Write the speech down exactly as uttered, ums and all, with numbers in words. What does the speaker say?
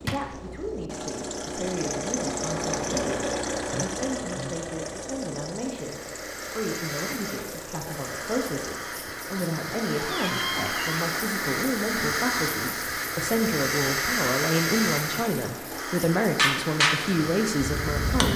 The gaps between these two, the period of movement and the center stated extended animation, free from the languages of catabolic processes, and without any apparent effect on my physical or mental faculties. The center of world power lay in inland China, with Americans one of the few races of mankind